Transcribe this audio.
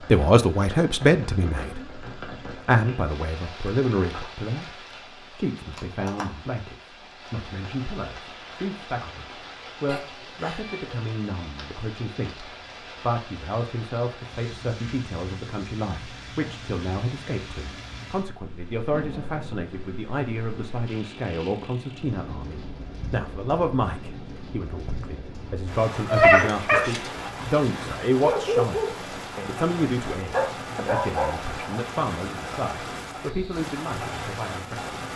There was the White Hope's bed to be made. And, by the way of a preliminary plan, sheets must be found, blankets, not to mention pillows. These factors were rapidly becoming numb and approaching sleep, but he roused himself to face certain details of the country life, which till now had escaped him. Consequently, the authorities are fascinated with the idea of the sliding scale or concertina army. Now, for the love of Mike, he went on quickly, as his godson opened his mouth to speak, don't say what's shy. It's something you do to air. I've had the impression that farmers inside were people who've been nice to provide impressions.